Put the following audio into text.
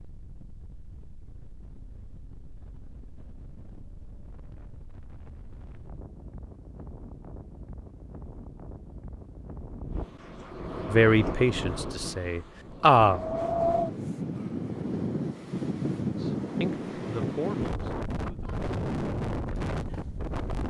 Very patient to say, I think the foremost.